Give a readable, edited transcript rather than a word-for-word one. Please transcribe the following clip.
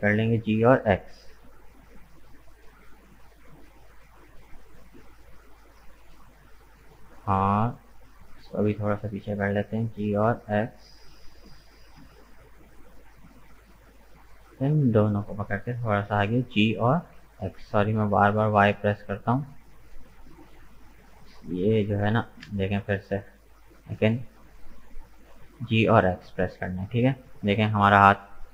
कर लेंगे जी और एक्स। हाँ अभी थोड़ा सा पीछे कर लेते हैं, जी और एक्स, इन दोनों को पकड़ के थोड़ा सा आगे जी और एक्स। सॉरी मैं बार बार वाई प्रेस करता हूँ, ये जो है ना देखें फिर से लेकिन जी और एक्स प्रेस करना है, ठीक है। देखें हमारा हाथ